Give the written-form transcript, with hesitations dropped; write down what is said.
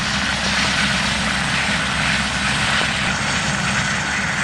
(no speech)